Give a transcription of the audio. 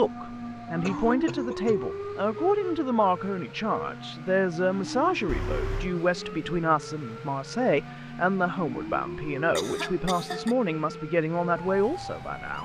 Look, and he pointed to the table. According to the Marconi chart, there's a Messagerie boat due west between us and Marseille, and the homeward-bound P&O, which we passed this morning, must be getting on that way also by now.